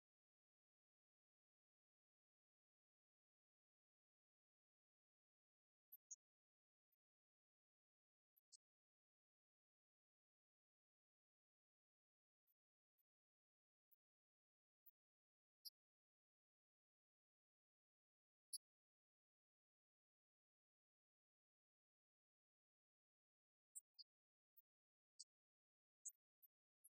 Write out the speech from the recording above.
(no speech)